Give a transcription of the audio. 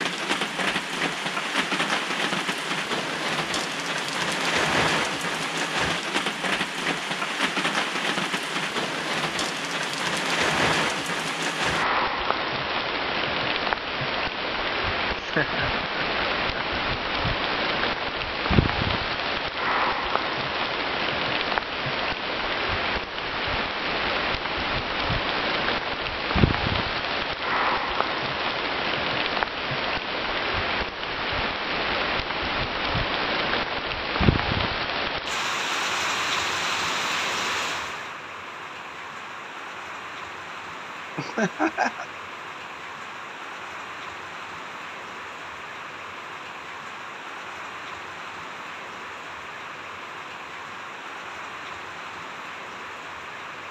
(no speech)